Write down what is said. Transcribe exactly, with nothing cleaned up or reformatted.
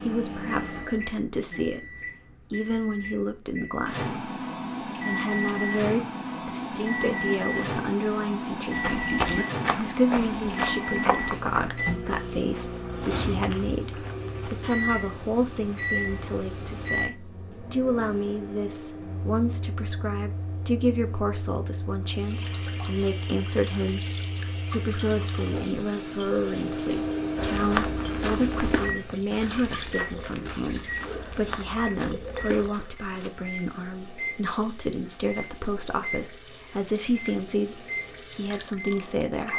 He was perhaps content to see it, even when he looked in the glass, and had not a very distinct idea what the underlying features might be. It was good reason he should present to God that face which he had made, but somehow the whole thing seemed to Lake to say, "Do allow me this once to prescribe, do give your poor soul this one chance." And Lake answered him superciliously and irreverently, challenged rather quickly like a man who had business on his hands. But he had none, for he walked by the Brandon Arms and halted and stared at the post office, as if he fancied he had something to say there.